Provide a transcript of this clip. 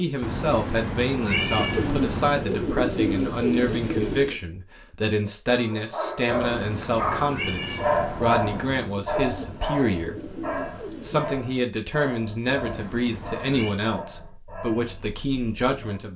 He himself had vainly sought to put aside the depressing and unnerving conviction that in steadiness, stamina, and self-confidence, Rodney Grant was his superior, something he had determined never to breathe to anyone else, but which the keen judgment of